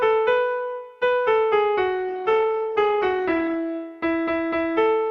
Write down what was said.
(no speech)